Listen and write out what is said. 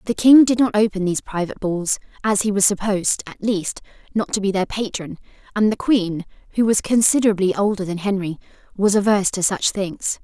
The king did not open these private balls, as he was supposed, at least, not to be their patron, and the queen, who was considerably older than Henry, was averse to such things.